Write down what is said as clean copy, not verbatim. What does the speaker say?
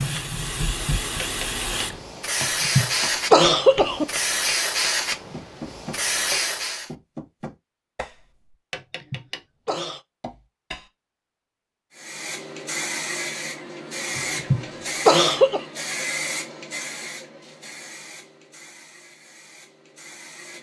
(no speech)